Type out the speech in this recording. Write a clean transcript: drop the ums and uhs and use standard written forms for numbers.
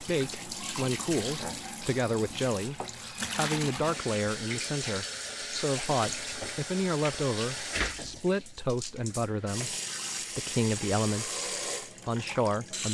Bake, when cool, together with jelly, having the dark layer in the center. Serve hot. If any are left over, split, toast, and butter them. The king of the elements. On shore,